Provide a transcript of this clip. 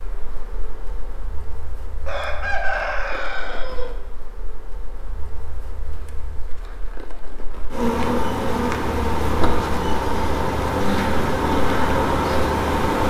(no speech)